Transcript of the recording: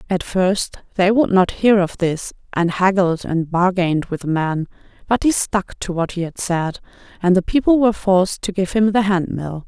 At first they would not hear of this, and haggled and bargained with the man, but he stuck to what he had said, and the people were forced to give him the handmill.